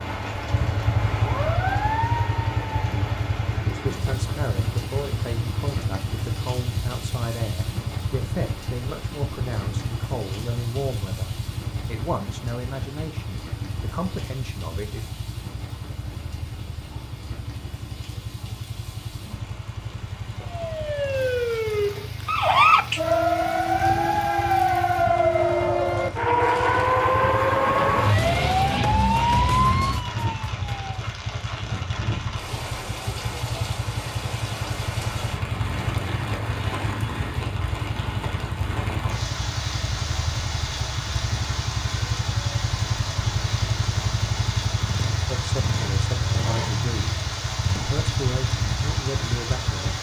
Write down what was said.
Which was transparent before it came in contact with the cold outside air, the effect being much more pronounced in cold than in warm weather. It wants no imagination. The comprehension of it is